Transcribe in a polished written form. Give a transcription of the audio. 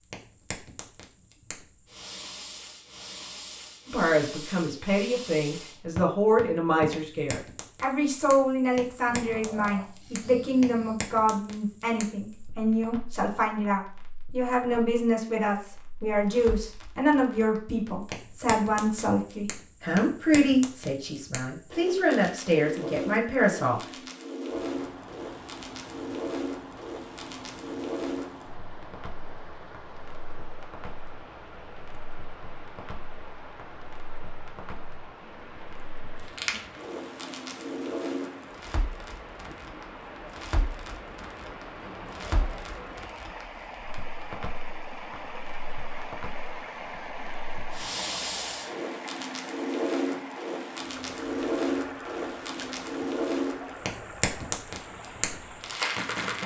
Empire has become as petty a thing as the hoard in A Miser's Garret. Every soul in Alexandria is mine. If the kingdom of God means anything, and you shall find it out. You have no business with us. We are Jews, and none of your people, said one sulkily. Come, pretty, said she, smiling. Please run upstairs and get my parasol.